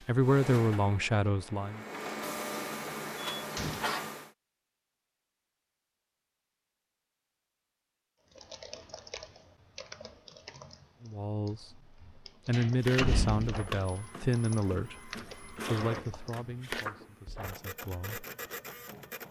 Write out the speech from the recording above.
Everywhere there were long shadows lying. Walls. And in midair the sound of a bell, thin and alert, was like the throbbing pulse of the sunset glow.